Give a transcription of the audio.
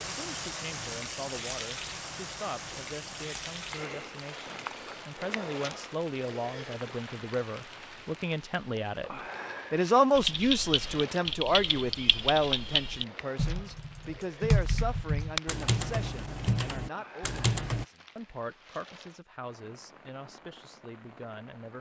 Before she came here and saw the water, she stopped as if she had come to her destination, and presently went slowly along by the brink of the river, looking intently at it. It is almost useless to attempt to argue with these well-intentioned persons, because they are suffering under an obsession and are not open to reason. In one part, carcasses of houses, inauspiciously begun and never